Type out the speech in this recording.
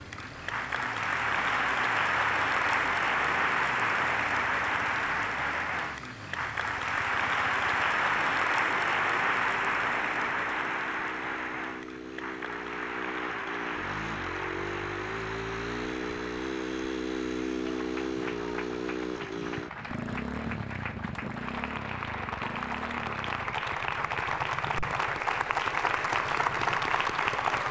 (no speech)